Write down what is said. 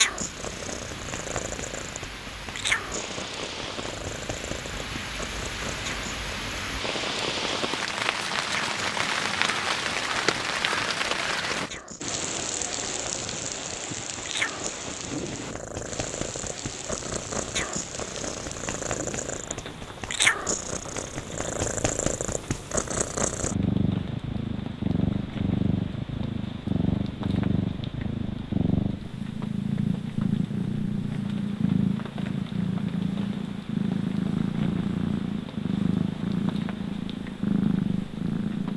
(no speech)